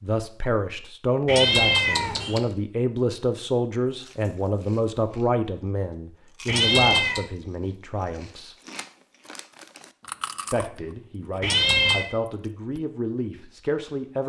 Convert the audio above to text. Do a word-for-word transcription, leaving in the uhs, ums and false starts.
Thus perished Stonewall Jackson, one of the ablest of soldiers and one of the most upright of men, in the last of his many triumphs. Affected, he writes, I felt a degree of relief scarcely ever